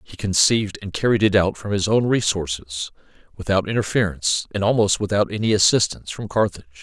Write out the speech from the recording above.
He conceived and carried it out from his own resources, without interference and almost without any assistance from Carthage.